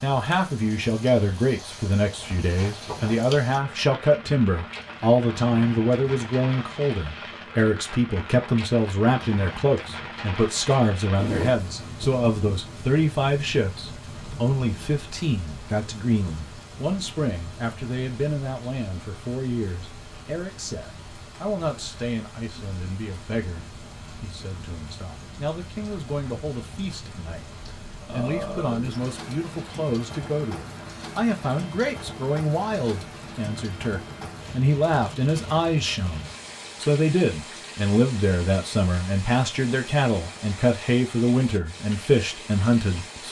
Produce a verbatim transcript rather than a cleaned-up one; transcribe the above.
Now half of you shall gather grapes for the next few days, and the other half shall cut timber. All the time the weather was growing colder. Eric's people kept themselves wrapped in their cloaks and put scarves around their heads. So of those thirty-five ships, only fifteen got to Greenland. One spring, after they had been in that land for four years, Eric said, "I will not stay in Iceland and be a beggar," he said to himself. Now the king was going to hold a feast tonight, and Leif put on his most beautiful clothes to go to it. "I have found grapes growing wild," answered Turk, and he laughed and his eyes shone. So they did, and lived there that summer, and pastured their cattle, and cut hay for the winter, and fished and hunted.